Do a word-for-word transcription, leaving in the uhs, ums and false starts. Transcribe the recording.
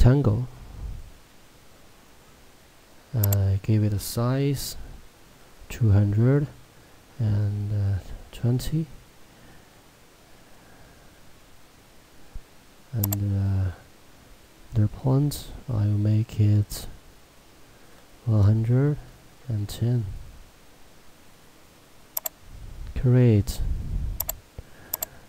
rectangle. I give it a size two hundred twenty, and uh, the point I will make it one hundred ten. Create